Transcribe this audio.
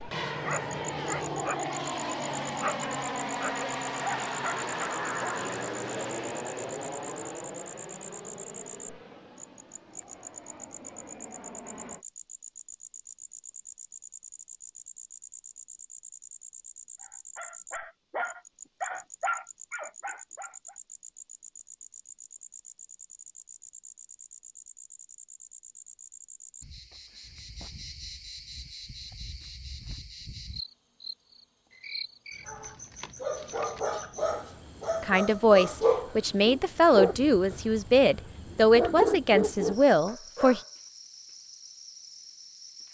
kind of voice, which made the fellow do as he was bid, though it was against his will, for